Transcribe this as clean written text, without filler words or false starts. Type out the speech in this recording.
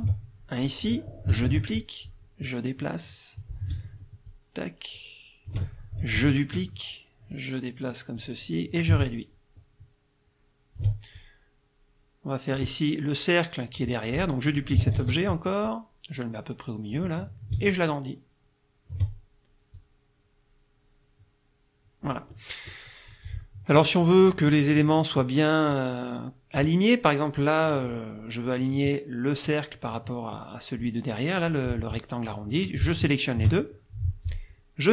un ici, je duplique, je déplace, tac, je duplique, je déplace comme ceci, et je réduis. On va faire ici le cercle qui est derrière, donc je duplique cet objet encore, je le mets à peu près au milieu là, et je l'agrandis. Voilà. Alors si on veut que les éléments soient bien alignés, par exemple là, je veux aligner le cercle par rapport à celui de derrière, là le rectangle arrondi, je sélectionne les deux,